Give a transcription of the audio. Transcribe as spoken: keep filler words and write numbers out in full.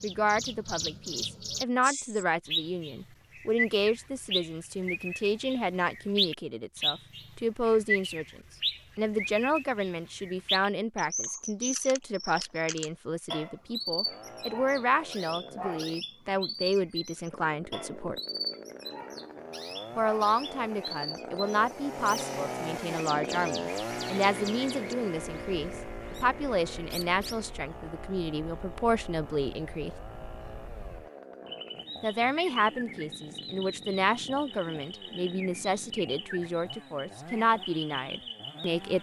regard to the public peace, if not to the rights of the Union, would engage the citizens to whom the contagion had not communicated itself, to oppose the insurgents, and if the general government should be found in practice conducive to the prosperity and felicity of the people, it were irrational to believe that they would be disinclined to its support. For a long time to come, it will not be possible to maintain a large army, and as the means of doing this increase, the population and natural strength of the community will proportionably increase. That there may happen cases in which the national government may be necessitated to resort to force cannot be denied, make it